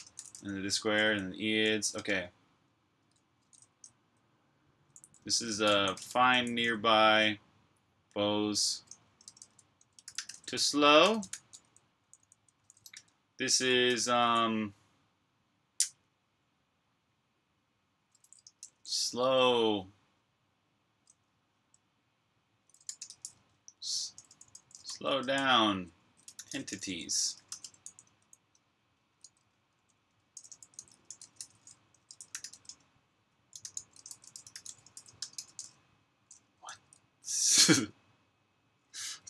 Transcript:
And the square and the EIDS. Okay. This is find nearby bows to slow. This is slow. Slow down entities.